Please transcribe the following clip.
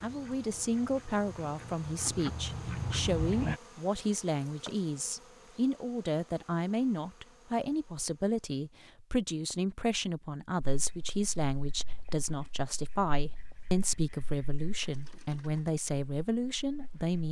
I will read a single paragraph from his speech, showing what his language is, in order that I may not, by any possibility, produce an impression upon others which his language does not justify. Men speak of revolution, and when they say revolution, they mean